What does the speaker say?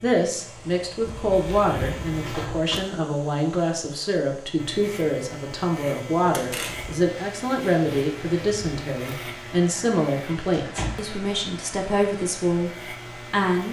This, mixed with cold water in the proportion of a wine glass of syrup to 2/3 of a tumbler of water, is an excellent remedy for the dysentery and similar complaints. Is permission to step over this wall and